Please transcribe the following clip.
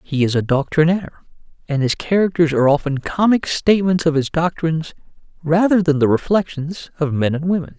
He is a doctrinaire, and his characters are often comic statements of his doctrines rather than the reflections of men and women.